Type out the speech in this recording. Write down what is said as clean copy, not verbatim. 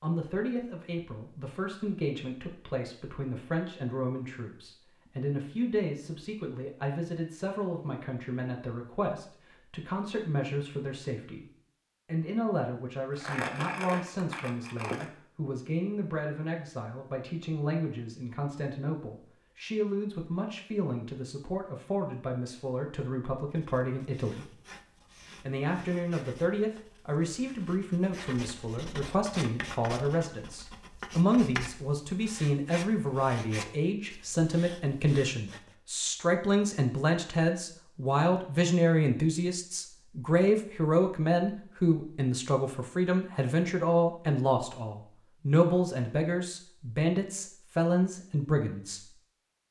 On the 30th of April, the first engagement took place between the French and Roman troops, and in a few days subsequently I visited several of my countrymen at their request to concert measures for their safety. And in a letter which I received not long since from this lady, who was gaining the bread of an exile by teaching languages in Constantinople, she alludes with much feeling to the support afforded by Miss Fuller to the Republican Party in Italy. In the afternoon of the 30th, I received a brief note from Miss Fuller requesting me to call at her residence. Among these was to be seen every variety of age, sentiment, and condition. Striplings and blanched heads, wild, visionary enthusiasts, grave, heroic men who, in the struggle for freedom, had ventured all and lost all, nobles and beggars, bandits, felons, and brigands.